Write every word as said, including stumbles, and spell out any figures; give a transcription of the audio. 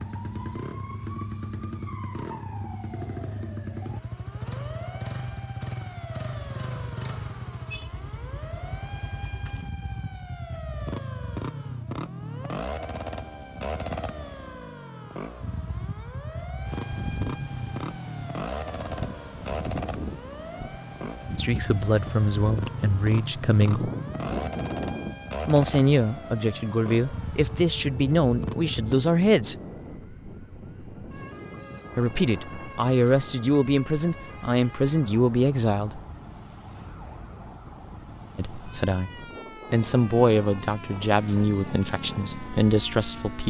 Streaks of blood from his wound and rage commingle. Monseigneur, objected Gourville, if this should be known, we should lose our heads. I repeat it. I arrested, you will be imprisoned. I imprisoned, you will be exiled. Said I. And some boy of a doctor jabbing you with infections and distressful people.